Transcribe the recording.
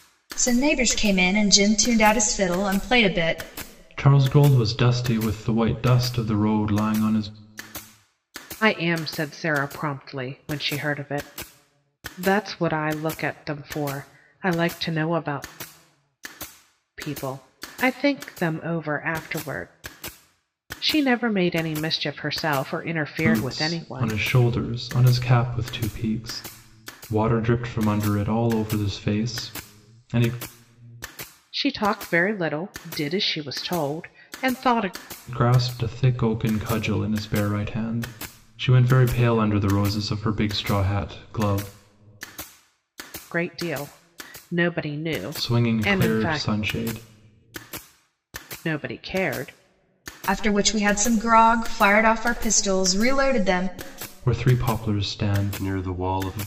Some neighbors came in, and Jim tuned out his fiddle and played a bit. Charles Gould was dusty with the white dust of the road lying on his... I am, said Sarah promptly, when she heard of it. That's what I look at them for. I like to know about people. I think them over afterward. She never made any mischief herself or interfered with anyone. On his shoulders, on his cap with 2 peaks. Water dripped from under it all over his face, and She talked very little, did as she was told, and thought grasped a thick oaken cudgel in his bare right hand. She went very pale under the roses of her big straw hat, glove. Great deal. Nobody knew. Swinging and clear in fact, sunshade. Nobody cared. After which we had some grog, fired off our pistols, reloaded them. Where 3 poplars stand near the wall of